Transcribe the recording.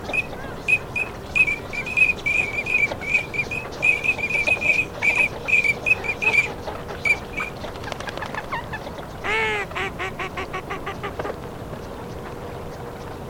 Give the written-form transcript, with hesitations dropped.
(no speech)